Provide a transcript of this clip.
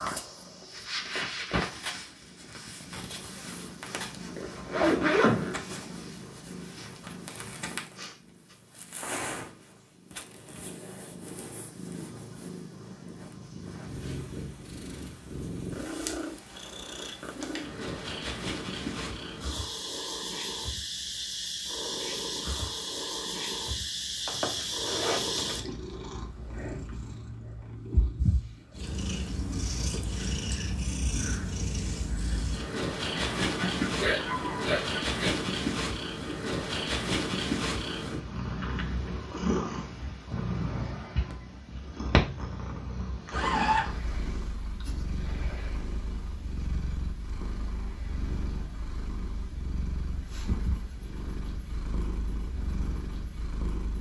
(no speech)